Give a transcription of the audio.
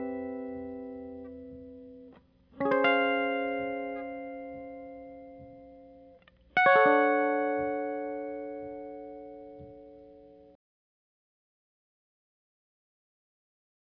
(no speech)